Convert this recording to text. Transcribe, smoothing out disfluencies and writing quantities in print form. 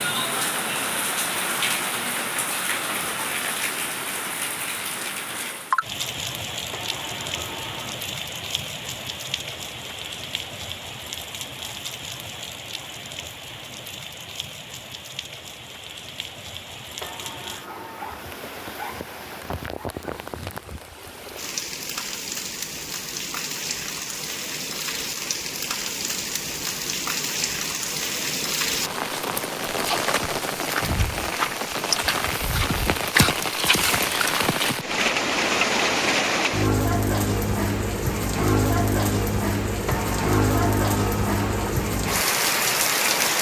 (no speech)